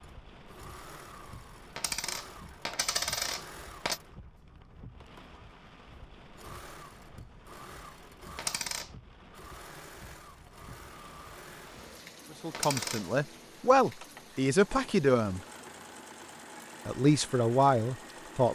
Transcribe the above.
Whistle constantly. Well, here's a pachyderm. At least for a while.